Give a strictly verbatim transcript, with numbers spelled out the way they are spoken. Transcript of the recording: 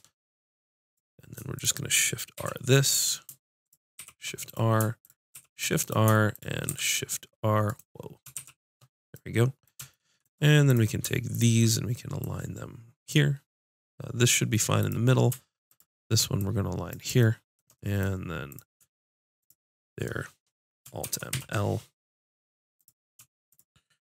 And then we're just going to shift R this, shift R, shift R, and shift R. Whoa, there we go. And then we can take these and we can align them here. Uh, this should be fine in the middle. This one we're going to align here. And then there, Alt M L.